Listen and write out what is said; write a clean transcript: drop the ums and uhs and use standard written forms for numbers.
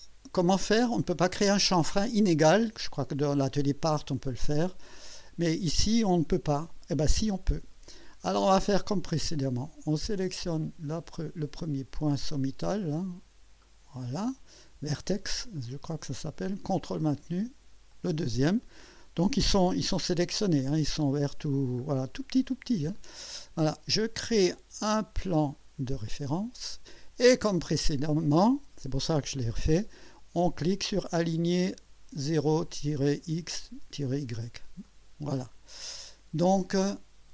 comment faire? On ne peut pas créer un chanfrein inégal. Je crois que dans l'atelier Part, on peut le faire. Mais ici, on ne peut pas. Eh bien, si, on peut. Alors, on va faire comme précédemment. On sélectionne le premier point sommital. Là. Voilà. Vertex, je crois que ça s'appelle. Contrôle maintenu. Le deuxième. Donc, ils sont sélectionnés. Hein. Ils sont verts tout petit. Hein. Voilà. Je crée un plan de référence. Et comme précédemment, c'est pour ça que je l'ai refait, on clique sur aligner 0-x-y. Voilà. Donc,